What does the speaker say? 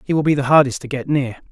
it will be the hardest to get near.